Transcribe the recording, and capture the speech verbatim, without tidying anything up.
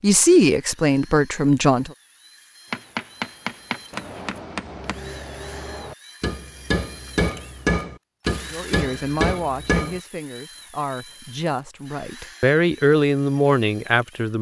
You see, explained Bertram jauntily. Your ears and my watch and his fingers are just right. Very early in the morning after the